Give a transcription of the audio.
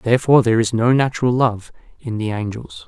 Therefore there is no natural love in the angels.